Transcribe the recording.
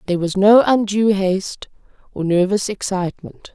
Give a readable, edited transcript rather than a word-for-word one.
There was no undue haste or nervous excitement.